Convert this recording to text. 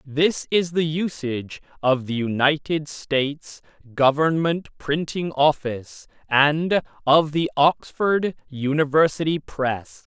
This is the usage of the United States Government Printing Office and of the Oxford University Press.